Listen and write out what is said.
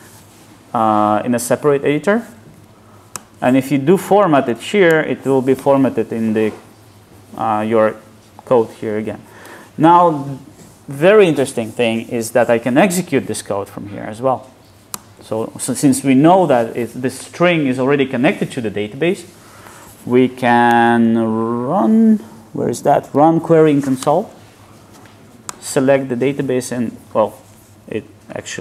in a separate editor. And if you do format it here, it will be formatted in the your code here again. Now, very interesting thing is that I can execute this code from here as well. So since we know that this string is already connected to the database, we can run, where is that? Run query in console, select the database, and well, it actually